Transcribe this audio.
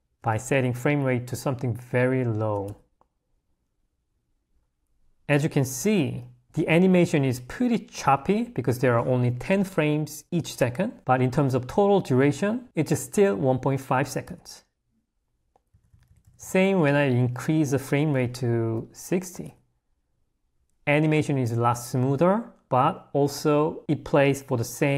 by setting frame rate to something very low. As you can see, the animation is pretty choppy because there are only 10 frames each second, but in terms of total duration, it's still 1.5 seconds. Same when I increase the frame rate to 60. Animation is a lot smoother, but also it plays for the same